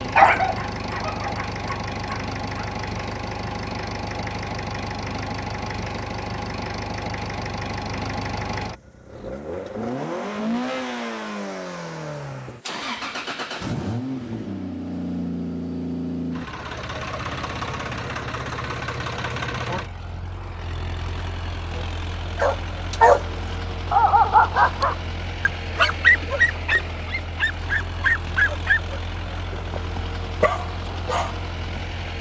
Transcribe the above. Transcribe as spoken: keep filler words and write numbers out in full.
(no speech)